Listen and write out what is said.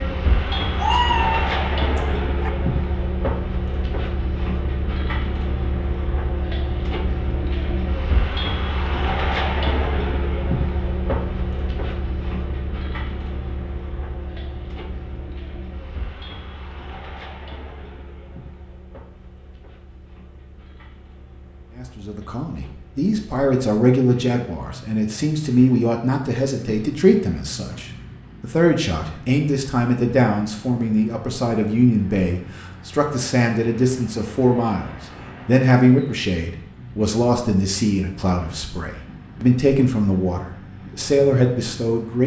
Masters of the colony. These pirates are regular jaguars, and it seems to me we ought not to hesitate to treat them as such. The third shot, aimed this time at the downs forming the upper side of Union Bay, struck the sand at a distance of 4 miles, then having ricocheted, was lost in the sea in a cloud of spray. It had been taken from the water. The sailor had bestowed great